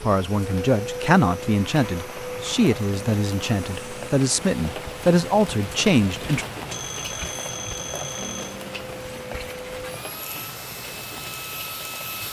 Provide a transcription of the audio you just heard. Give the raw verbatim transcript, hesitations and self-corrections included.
far as one can judge, cannot be enchanted. She it is that is enchanted, that is smitten, that is altered, changed, and tr-